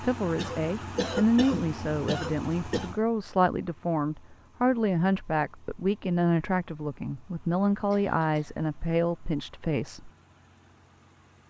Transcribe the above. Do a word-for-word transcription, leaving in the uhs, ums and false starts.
chivalrous, eh? And innately so, evidently, for the girl was slightly deformed, hardly a hunchback, but weak and unattractive looking, with melancholy eyes and a pale, pinched face.